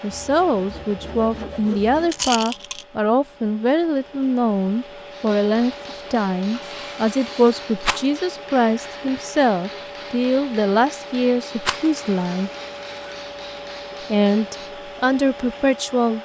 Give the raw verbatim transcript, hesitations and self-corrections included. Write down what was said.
The souls which walk in the other path are often very little known for a length of time, as it was with Jesus Christ Himself till the last years of His life. And under perpetual